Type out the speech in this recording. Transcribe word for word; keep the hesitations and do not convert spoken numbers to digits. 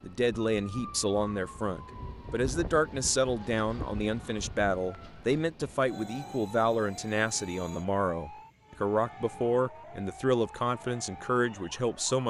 The dead lay in heaps along their front, but as the darkness settled down on the unfinished battle, they meant to fight with equal valor and tenacity on the morrow. Like a rock before, and the thrill of confidence and courage which helped so much